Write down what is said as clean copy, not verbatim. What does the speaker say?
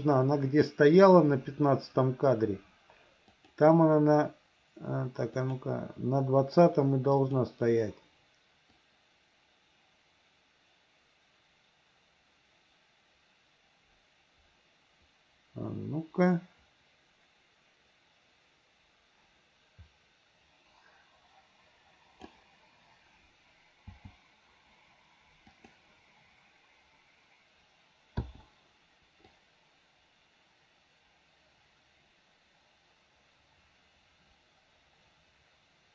Она где стояла на 15 кадре, там она на, так, а ну-ка, на 20 и должна стоять. А ну-ка.